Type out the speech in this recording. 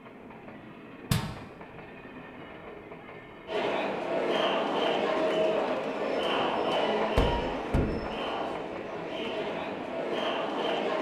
(no speech)